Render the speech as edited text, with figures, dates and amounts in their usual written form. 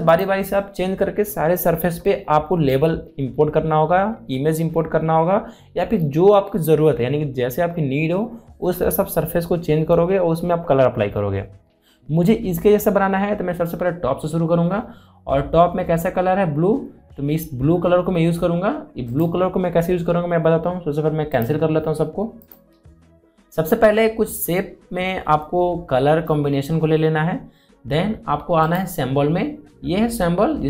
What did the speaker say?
बारी बारी से आप चेंज करके सारे सरफेस पे आपको लेबल इंपोर्ट करना होगा, इमेज इंपोर्ट करना होगा, या फिर जो आपकी ज़रूरत है यानी कि जैसे आपकी नीड हो उस तरह से आप सरफेस को चेंज करोगे और उसमें आप कलर अप्लाई करोगे। मुझे इसके जैसा बनाना है तो मैं सबसे पहले टॉप से शुरू करूँगा, और टॉप में कैसा कलर है ब्लू, तो मैं इस ब्लू कलर को मैं यूज़ करूँगा। ये ब्लू कलर को मैं कैसे यूज़ करूँगा मैं बताता हूँ। सबसे पहले मैं कैंसिल कर लेता हूँ सबको। सबसे पहले कुछ शेप में आपको कलर कॉम्बिनेशन को ले लेना है, देन आपको आना है सिंबल में। ये है सिंबल